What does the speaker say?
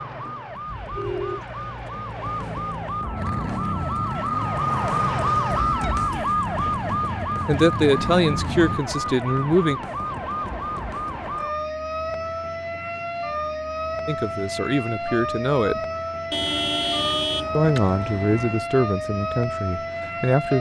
And that the Italians' cure consisted in removing. Think of this, or even appear to know it. Going on to raise a disturbance in the country, and after